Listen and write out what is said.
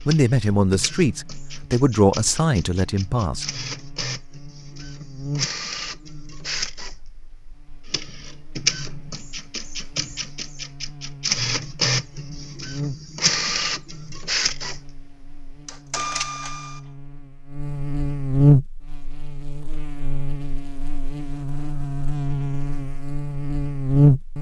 When they met him on the streets, they would draw aside to let him pass.